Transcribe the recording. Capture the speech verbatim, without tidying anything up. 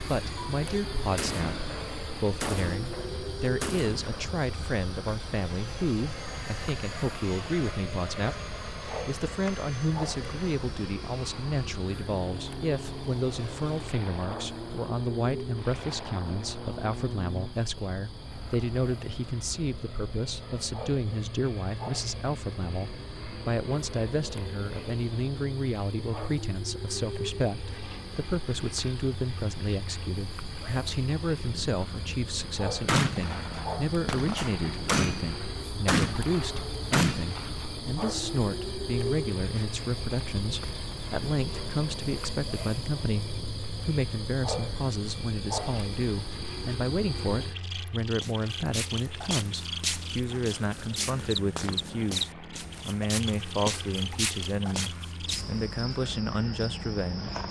But, my dear Podsnap, quoth Veneering, there is a tried friend of our family who, I think and hope you will agree with me, Podsnap, is the friend on whom this agreeable duty almost naturally devolves. If, when those infernal finger marks were on the white and breathless countenance of Alfred Lamel, Esquire, they denoted that he conceived the purpose of subduing his dear wife, Missus Alfred Lamel, by at once divesting her of any lingering reality or pretense of self-respect, the purpose would seem to have been presently executed. Perhaps he never of himself achieved success in anything, never originated anything, never produced anything, and this snort, being regular in its reproductions, at length comes to be expected by the company, who make embarrassing pauses when it is falling due, and by waiting for it, render it more emphatic when it comes. The accuser is not confronted with the accused. A man may falsely impeach his enemy, and accomplish an unjust revenge.